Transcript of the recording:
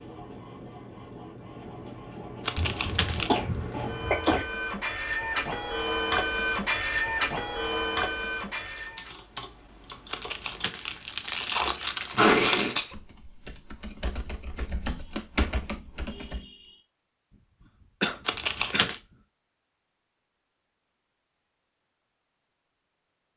(no speech)